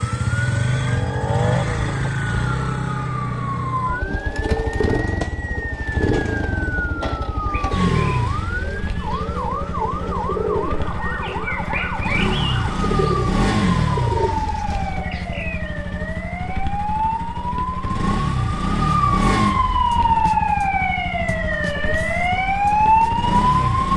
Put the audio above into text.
(no speech)